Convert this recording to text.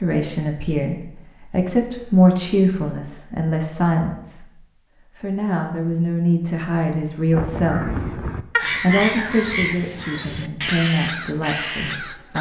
duration appeared, except more cheerfulness and less silence. For now there was no need to hide his real self, and all the social virtues of him came out delightfully.